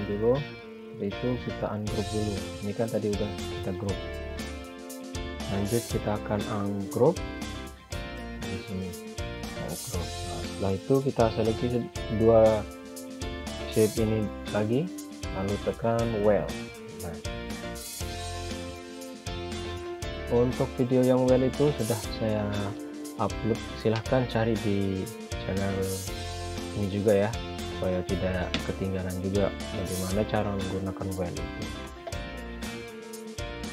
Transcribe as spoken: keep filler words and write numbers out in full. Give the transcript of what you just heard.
dulu, itu kita ungroup dulu. Ini kan tadi udah kita group. Lanjut kita akan ungroup di sini. Ungroup. Nah, setelah itu kita seleksi dua shape ini lagi, lalu tekan well. Nah, untuk video yang well itu sudah saya upload, silahkan cari di channel ini juga ya, supaya tidak ketinggalan juga bagaimana cara menggunakan well itu.